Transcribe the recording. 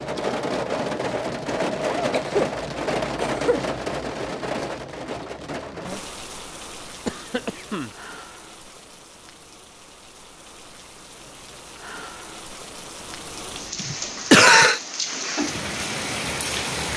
(no speech)